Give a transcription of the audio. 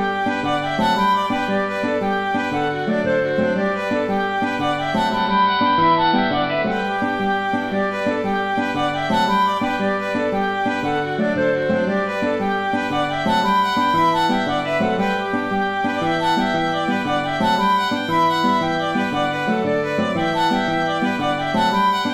(no speech)